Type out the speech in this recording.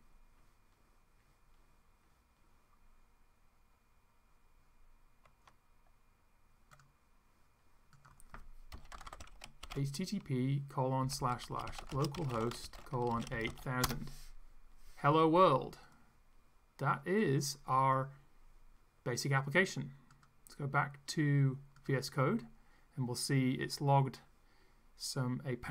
http://localhost:8000 hello world. That is our basic application. Let's go back to VS Code and we'll see it's logged a